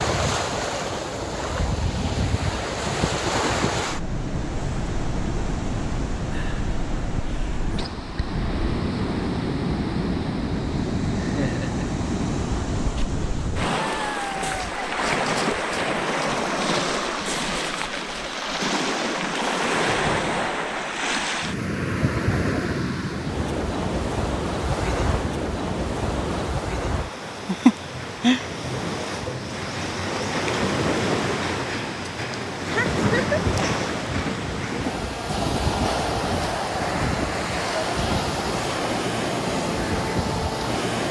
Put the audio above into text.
(no speech)